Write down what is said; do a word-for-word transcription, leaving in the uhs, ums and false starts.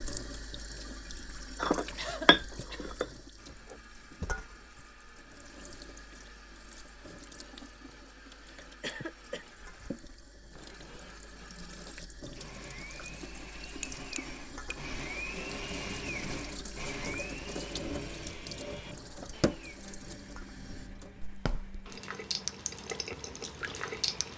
(no speech)